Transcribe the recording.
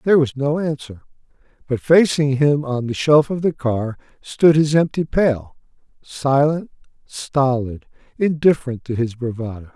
There was no answer. But facing him on the shelf of the car stood his empty pail, silent, stolid, indifferent to his bravado.